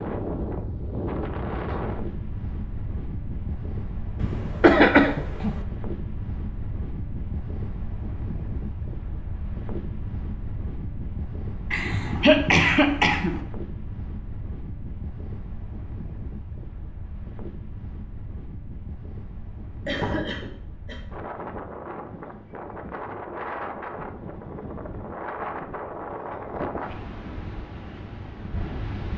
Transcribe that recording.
(no speech)